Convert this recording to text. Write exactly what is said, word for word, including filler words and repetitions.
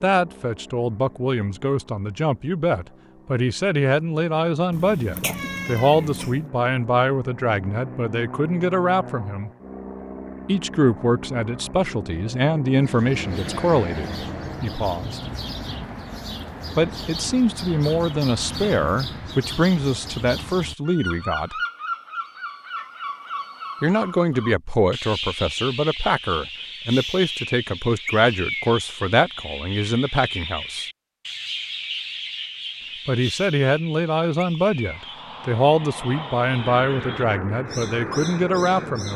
That fetched old Buck Williams' ghost on the jump, you bet, but he said he hadn't laid eyes on Bud yet. They hauled the sweet by and by with a dragnet, but they couldn't get a rap from him. Each group works at its specialties, and the information gets correlated. He paused. But it seems to be more than a spare, which brings us to that first lead we got. You're not going to be a poet or professor, but a packer, and the place to take a postgraduate course for that calling is in the packing house. But he said he hadn't laid eyes on Bud yet. They hauled the sweet by and by with a dragnet, but they couldn't get a rap from him.